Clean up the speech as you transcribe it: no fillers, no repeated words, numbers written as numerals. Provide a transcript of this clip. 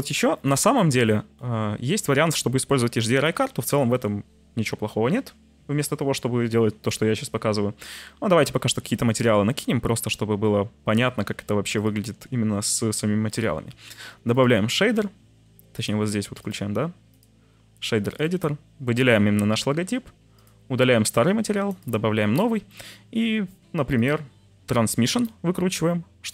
Еще на самом деле есть вариант, чтобы использовать HDRI-карту. В целом в этом ничего плохого нет. Вместо того, чтобы делать то, что я сейчас показываю. Ну, давайте пока что какие-то материалы накинем, просто чтобы было понятно, как это вообще выглядит именно с самими материалами. Добавляем шейдер. Точнее, вот здесь вот включаем, да? Шейдер Editor. Выделяем именно наш логотип. Удаляем старый материал, добавляем новый. И, например, Transmission выкручиваем,